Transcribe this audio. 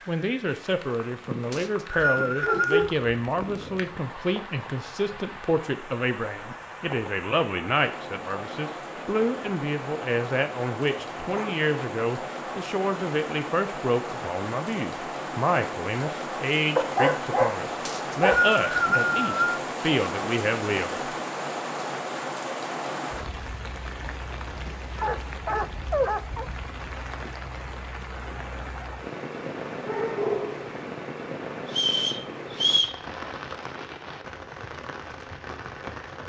When these are separated from the later parallels they give a marvelously complete and consistent portrait of Abraham. "It is a lovely night," said Mirvius, "blue and beautiful as that on which, 20 years ago, the shores of Italy first broke upon my view. My holiness, age creeps upon us. Let us, at least, feel that we have lived."